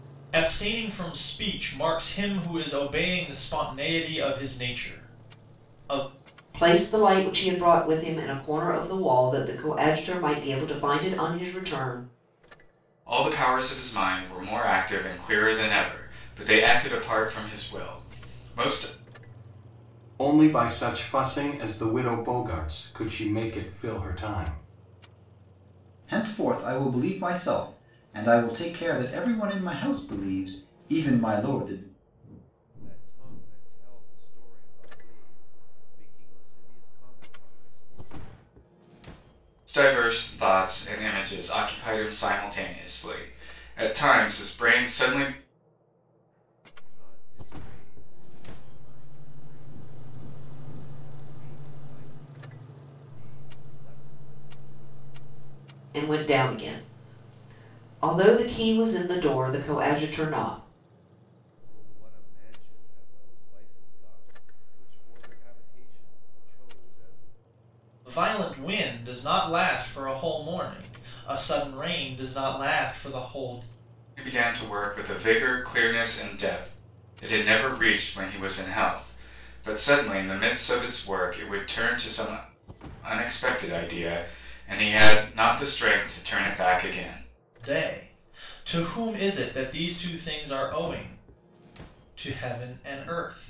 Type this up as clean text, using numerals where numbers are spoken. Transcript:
Abstaining from speech marks him who is obeying the spontaneity of his nature. Placed the light which he had brought with him in a corner of the wall, that the coadjutor might be able to find it on his return. All the powers of his mind were more active and clearer than ever, but they acted apart from his will. Only by such fussing as the widow Bogart's could she make it fill her time. Henceforth I will believe myself, and I will take care that everyone in my house believes, even my lord the... Diverse thoughts and images occupied him simultaneously. At times his brain suddenly... and went down again. Although the key was in the door, the coadjutor knocked. A violent wind does not last for a whole morning. A sudden rain does not last for the whole... He began to work with a vigor, clearness, and depth it had never reached when he was in health. But suddenly, in the midst of its work, it would turn to some unexpected idea, and he had not the strength to turn it back again. Day. To whom is it that these two things are owing? To heaven and earth.